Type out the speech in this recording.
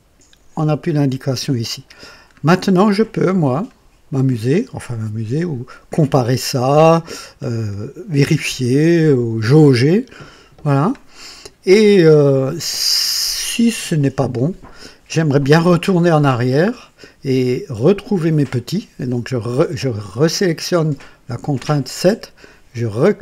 On n'a plus d'indication ici. Maintenant, je peux, moi, m'amuser, ou comparer ça, vérifier, ou jauger, voilà. Et si ce n'est pas bon, j'aimerais bien retourner en arrière et retrouver mes petits. Et donc je resélectionne la contrainte 7, je reclique